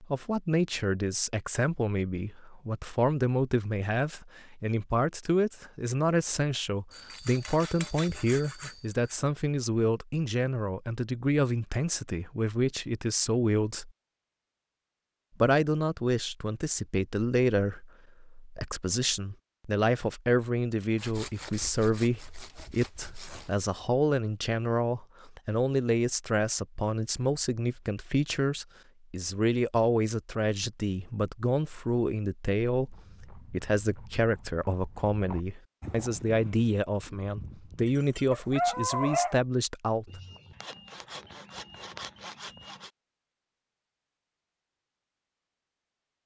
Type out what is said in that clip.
of what nature this example may be, what form the motive may have, and impart to it, is not essential. The important point here is that something is willed in general and the degree of intensity with which it is so willed. But I do not wish to anticipate the later exposition, the life of every individual, if we survey it as a whole and in general, and only lay stress upon its most significant features, is really always a tragedy, but gone through in detail, it has the character of a comedy. This is the idea of man, the unity of which is re-established out.